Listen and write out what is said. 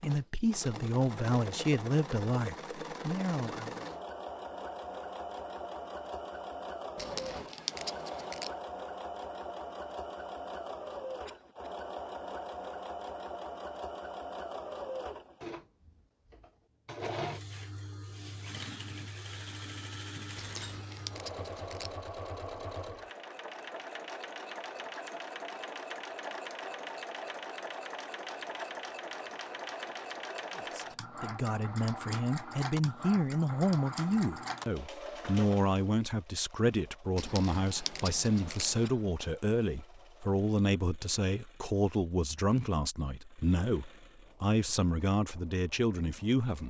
In the peace of the old valley she had lived a life, narrow that God had meant for him had been here in the home of the youth. Oh, nor I won't have discredit brought upon the house by sending for soda water early, for all the neighbourhood to say Caudle was drunk last night. No, I've some regard for the dear children if you haven't.